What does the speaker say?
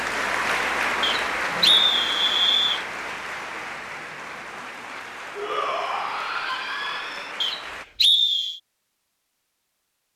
(no speech)